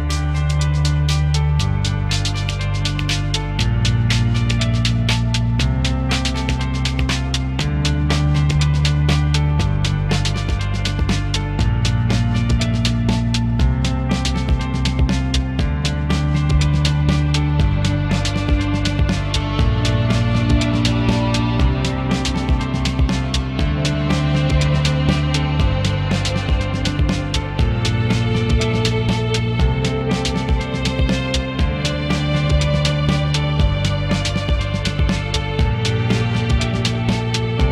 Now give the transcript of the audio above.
(no speech)